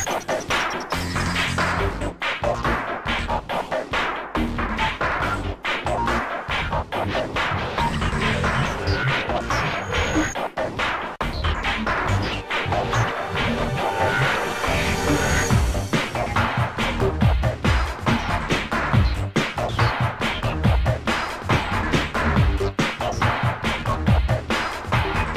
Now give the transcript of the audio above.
(no speech)